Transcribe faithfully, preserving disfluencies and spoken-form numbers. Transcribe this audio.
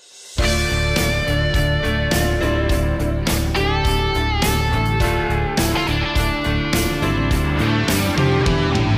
(no speech)